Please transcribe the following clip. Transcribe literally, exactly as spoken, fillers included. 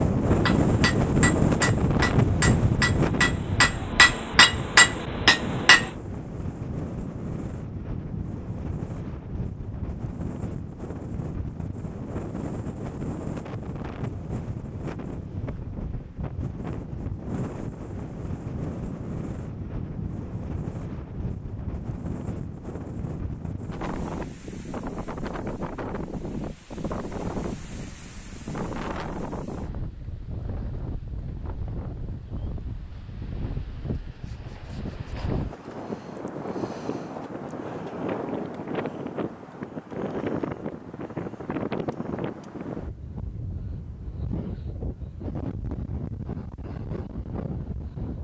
(no speech)